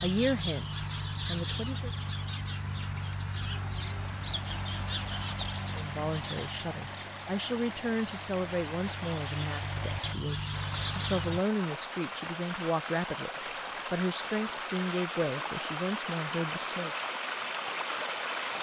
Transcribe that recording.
A year hence, on the 25th, involuntary shudder, I shall return to celebrate once more the Mass of Expiation. Herself alone in the street, she began to walk rapidly, but her strength soon gave way, for she once more heard the soul.